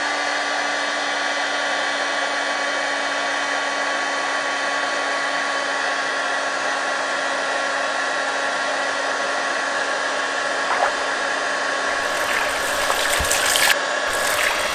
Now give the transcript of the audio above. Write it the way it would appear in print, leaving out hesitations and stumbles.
(no speech)